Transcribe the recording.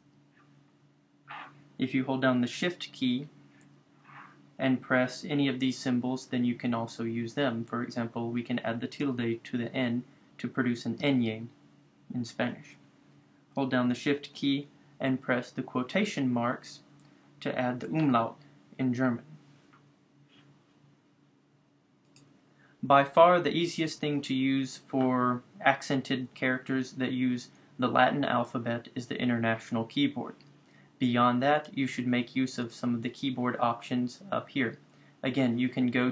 If you hold down the Shift key and press any of these symbols, then you can also use them. For example, we can add the tilde to the N to produce an ñ in Spanish. Hold down the Shift key and press the quotation marks to add the umlaut in German. By far the easiest thing to use for accented characters that use the Latin alphabet is the International Keyboard. Beyond that, you should make use of some of the keyboard options up here. Again, you can go